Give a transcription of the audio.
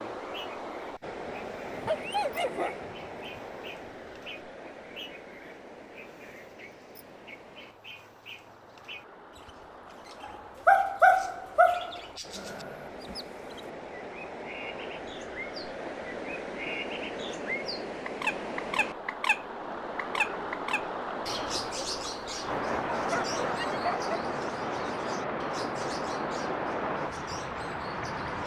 (no speech)